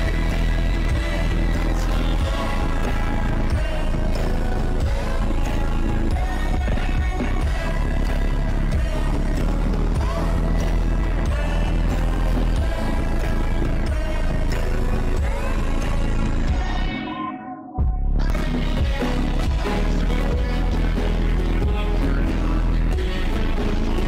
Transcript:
(no speech)